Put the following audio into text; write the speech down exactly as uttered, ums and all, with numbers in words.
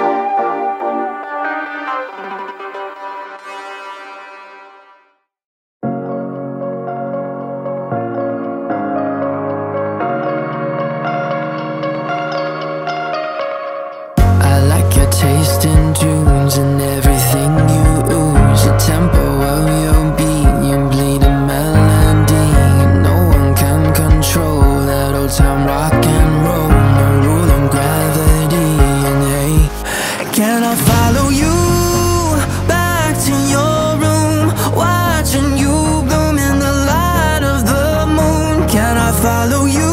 Tasting tunes and everything you ooze, the tempo of your beat, you bleed a melody. No one can control that old time rock and roll, no rule of gravity. And hey, can I follow you back to your room, watching you bloom in the light of the moon? Can I follow you?